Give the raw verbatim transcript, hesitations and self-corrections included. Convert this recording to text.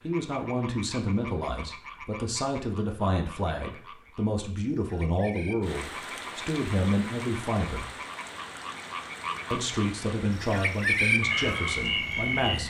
He was not one to sentimentalize, but the sight of the defiant flag, the most beautiful in all the world, stirred him in every fiber. Streets that had been trod by the famous Jefferson, by Madison,